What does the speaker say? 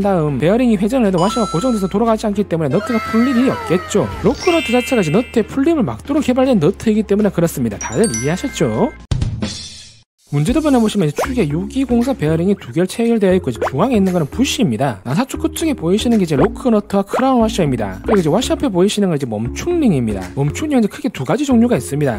다음 베어링이 회전을 해도 와셔가 고정돼서 돌아가지 않기 때문에 너트가 풀릴 일이 없겠죠. 로크너트 자체가 너트의 풀림을 막도록 개발된 너트이기 때문에 그렇습니다. 다들 이해하셨죠? 문제도변에 보시면 축에 6204 베어링이 두 개를 체결되어 있고 중앙에 있는 거는 부시입니다. 나사축 끝쪽에 보이시는 게 이제 로크너트와 크라운 와셔입니다. 그리고 이제 와셔 앞에 보이시는 건 이제 멈춤링입니다. 멈춤링은 크게 두 가지 종류가 있습니다.